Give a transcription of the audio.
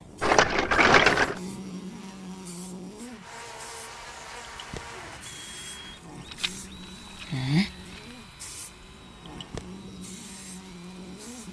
Hah?